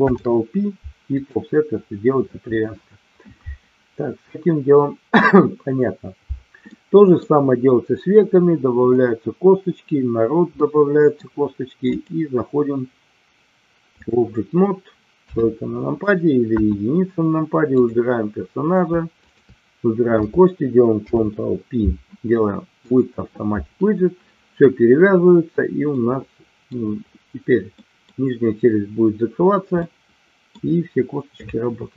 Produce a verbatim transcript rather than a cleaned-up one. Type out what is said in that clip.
Контрол пи, и offset, это делается привязка. Так, с этим делом понятно. То же самое делается с веками, добавляются косточки, народ добавляются косточки, и заходим в Object Mode, только на нампаде или единица на нампаде, выбираем персонажа, выбираем кости, делаем контрол пи, делаем With Automatic Widget, все перевязывается, и у нас ну, теперь нижняя челюсть будет закрываться, и все косточки работают.